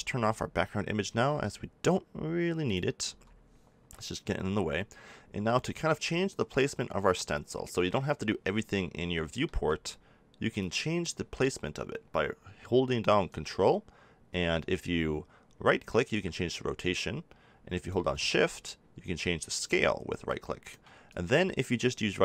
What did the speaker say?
turn off our background image now, as we don't really need it. It's just getting in the way. And now to kind of change the placement of our stencil, so you don't have to do everything in your viewport, you can change the placement of it by holding down Control, and if you right click you can change the rotation, and if you hold down Shift you can change the scale with right click. And then if you just use